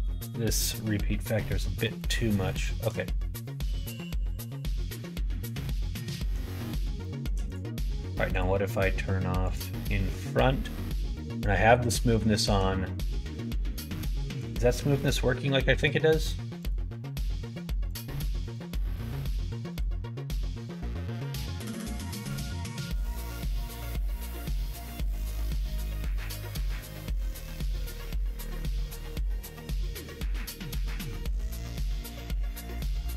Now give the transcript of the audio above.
This repeat factor is a bit too much. Okay. All right, now what if I turn off in front and I have the smoothness on? Is that smoothness working like I think it does?